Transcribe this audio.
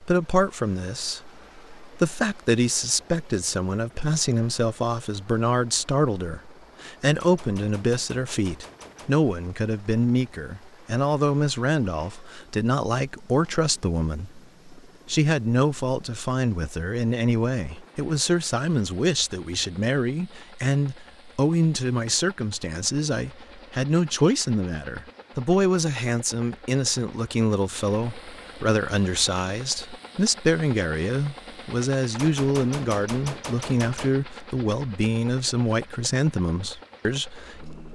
But apart from this, the fact that he suspected someone of passing himself off as Bernard startled her and opened an abyss at her feet. No one could have been meeker, and although Miss Randolph did not like or trust the woman, she had no fault to find with her in any way. It was Sir Simon's wish that we should marry, and owing to my circumstances, I had no choice in the matter. The boy was a handsome, innocent-looking little fellow, rather undersized. Miss Berengaria was as usual in the garden, looking after the well-being of some white chrysanthemums.